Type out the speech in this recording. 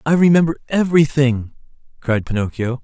I remember everything!" cried Pinocchio.